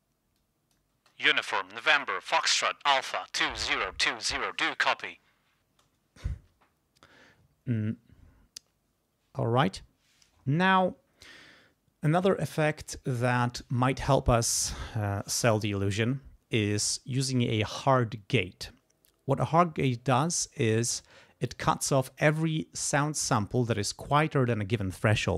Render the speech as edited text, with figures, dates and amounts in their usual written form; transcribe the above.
Uniform November Foxtrot Alpha 2020, do copy. All right. Now, another effect that might help us sell the illusion is using a hard gate. What a hard gate does is it cuts off every sound sample that is quieter than a given threshold.